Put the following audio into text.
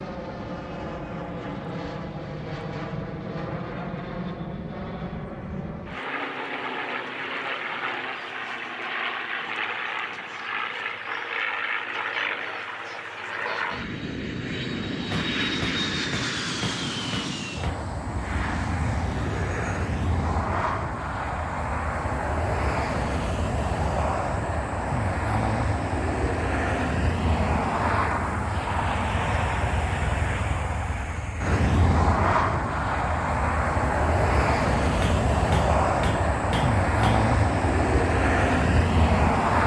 (no speech)